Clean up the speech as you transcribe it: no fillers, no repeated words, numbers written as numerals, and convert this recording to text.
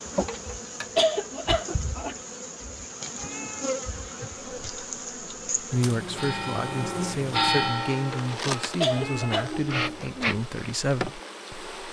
New York's first law against the sale of certain games in enclosed seasons was enacted in 1837.